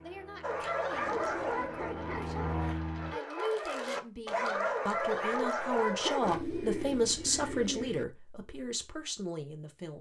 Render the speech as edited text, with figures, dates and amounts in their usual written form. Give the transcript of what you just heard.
They are not coming. I knew they wouldn't be here. Dr. Anna Howard Shaw, the famous suffrage leader, appears personally in the film.